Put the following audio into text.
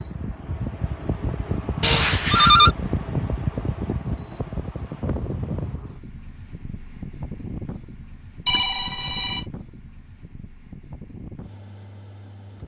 (no speech)